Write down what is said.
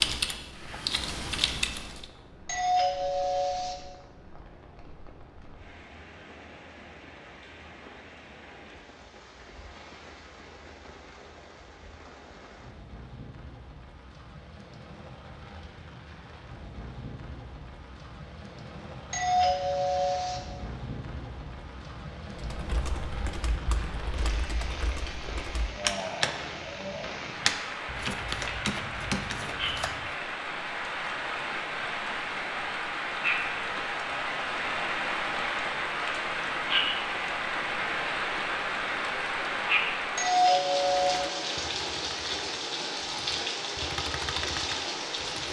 (no speech)